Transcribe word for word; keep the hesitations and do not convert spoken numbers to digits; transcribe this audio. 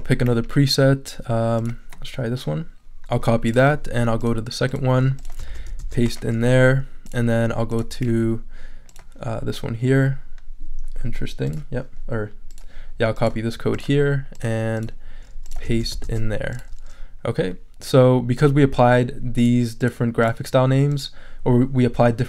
Pick another preset. Um, let's try this one. I'll copy that and I'll go to the second one, paste in there, and then I'll go to uh, this one here. Interesting. Yep. Or yeah, I'll copy this code here and paste in there. Okay. So because we applied these different graphic style names, or we applied different